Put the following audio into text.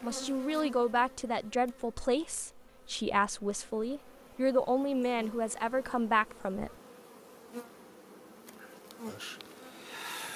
"Must you really go back to that dreadful place?" she asked wistfully. "You're the only man who has ever come back from it."